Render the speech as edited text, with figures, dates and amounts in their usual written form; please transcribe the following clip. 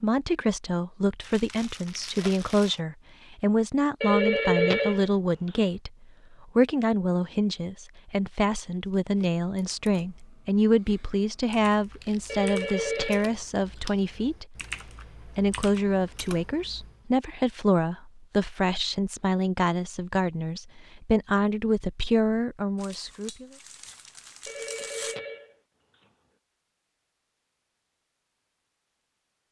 Monte Cristo looked for the entrance to the enclosure, and was not long in finding a little wooden gate, working on willow hinges, and fastened with a nail and string. "And you would be pleased to have, instead of this terrace of 20 feet, an enclosure of 2 acres? Never had Flora, the fresh and smiling goddess of gardeners, been honored with a purer or more scrupulous...